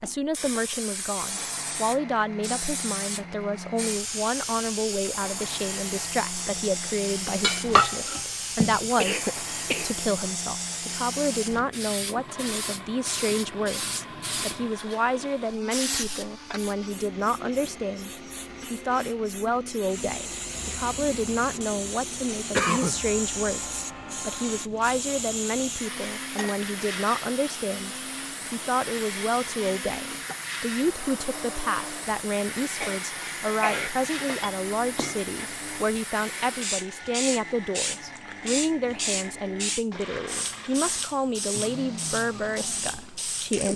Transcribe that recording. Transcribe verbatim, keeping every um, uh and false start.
As soon as the merchant was gone, Wally Dodd made up his mind that there was only one honorable way out of the shame and distress that he had created by his foolishness, and that was to kill himself. The cobbler did not know what to make of these strange words, but he was wiser than many people, and when he did not understand, he thought it was well to obey. The cobbler did not know what to make of these strange words, but he was wiser than many people, and when he did not understand, he thought it was well to obey. The youth who took the path that ran eastwards arrived presently at a large city, where he found everybody standing at the doors, wringing their hands and weeping bitterly. "You must call me the Lady Berberisca," she answered.